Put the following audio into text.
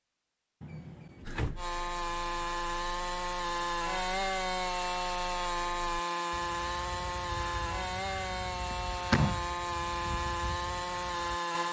(no speech)